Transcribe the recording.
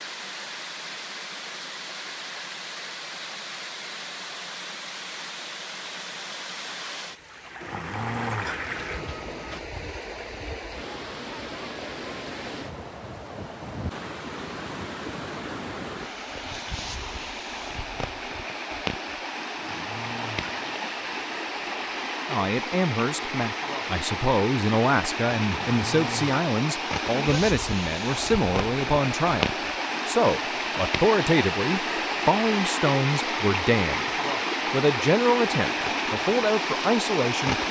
At Amherst, I suppose in Alaska and in the South Sea Islands, all the medicine men were similarly upon trial. So, authoritatively, Falling Stones were damned, with a general attempt to hold out for isolation